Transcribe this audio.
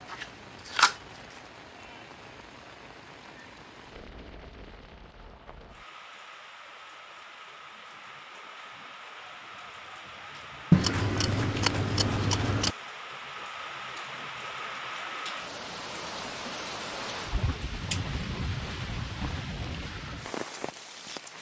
(no speech)